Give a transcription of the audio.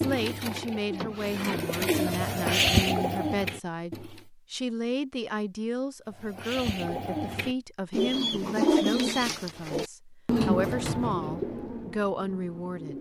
Late when she made her way homewards, and that night laying at her bedside, she laid the ideals of her girlhood at the feet of him who lets no sacrifice, however small, go unrewarded.